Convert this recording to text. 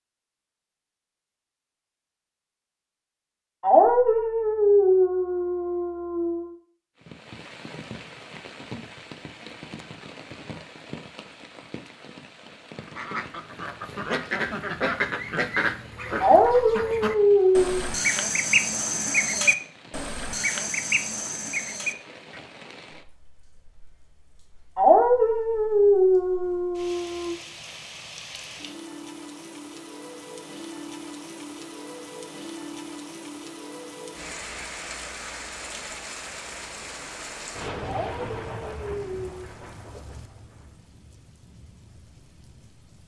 (no speech)